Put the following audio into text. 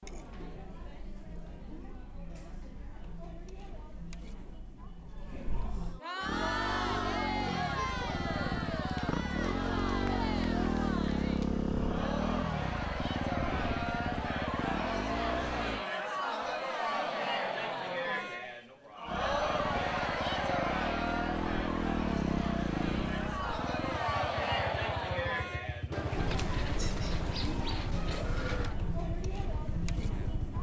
(no speech)